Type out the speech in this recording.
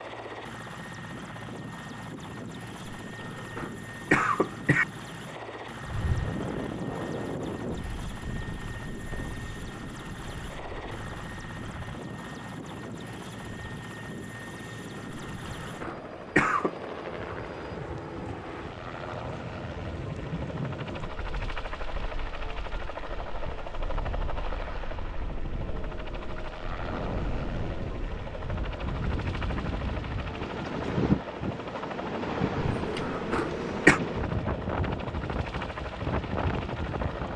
(no speech)